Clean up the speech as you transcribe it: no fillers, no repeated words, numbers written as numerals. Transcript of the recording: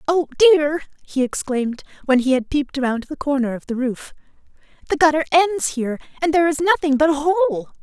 "Oh, dear!" he exclaimed, when he had peeped around the corner of the roof. "The gutter ends here, and there is nothing but a hole."